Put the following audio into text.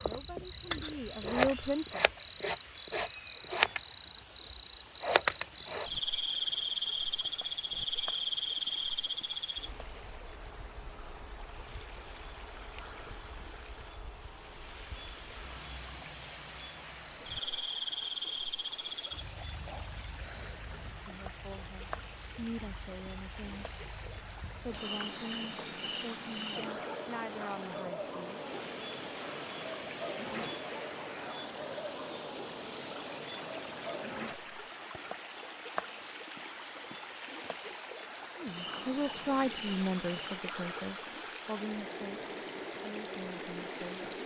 Nobody can be a real princess. Need I say anything? Said the one thing, neither on the high street. I will try to remember, said the princess, holding her face very in her face.